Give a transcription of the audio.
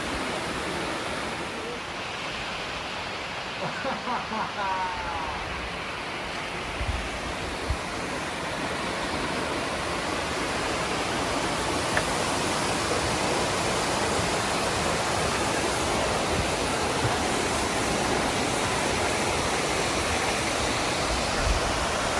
(no speech)